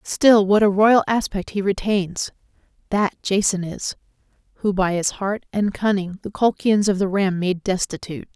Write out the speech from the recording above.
Still, what a royal aspect he retains. That Jason is, who by his heart and cunning the Colchians of the Ram made destitute.